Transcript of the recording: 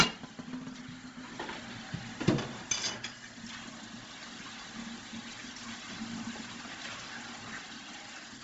(no speech)